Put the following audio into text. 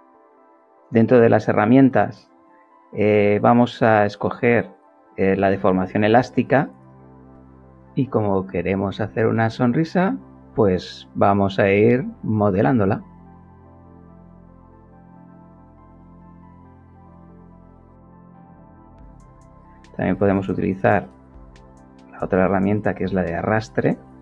Dentro de las herramientas vamos a escoger la deformación elástica y como queremos hacer una sonrisa, pues vamos a ir modelándola. También podemos utilizar la otra herramienta que es la de arrastre